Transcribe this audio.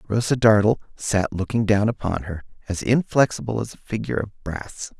Rosa Dartle sat looking down upon her, as inflexible as a figure of brass.